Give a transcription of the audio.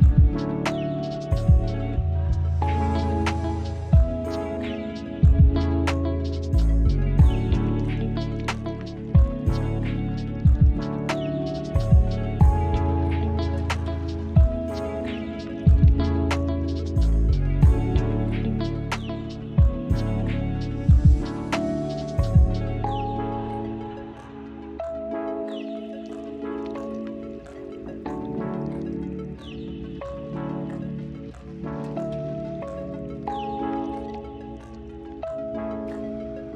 (no speech)